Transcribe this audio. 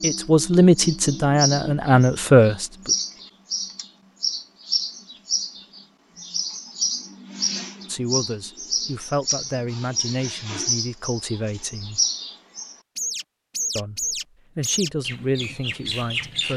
It was limited to Diana and Anne at first, but to others who felt that their imaginations needed cultivating. And she doesn't really think it's right for